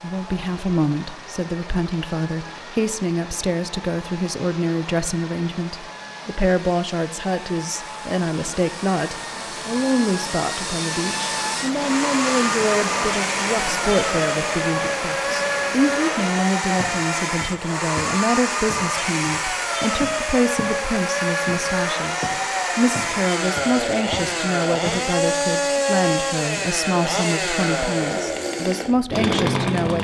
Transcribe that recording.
"It won't be half a moment," said the repentant father, hastening upstairs to go through his ordinary dressing arrangement. "The Père Blanchard's hut is, an I mistake not, a lonely spot upon the beach, and then one will enjoy a bit of rough sport there with the wounded fox." In the evening, when the dinner things had been taken away, a matter of business came up, and took the place of the prince and his moustaches. Mrs. Carroll was most anxious to know whether her brother could lend her a small sum of £20.